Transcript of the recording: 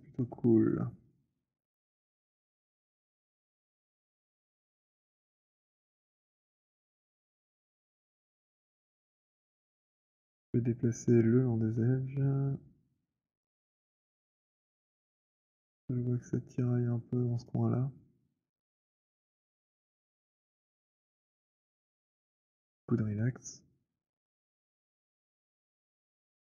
Plutôt cool. Je vais déplacer le long des edges. Je vois que ça tiraille un peu dans ce coin-là. Coup de relax.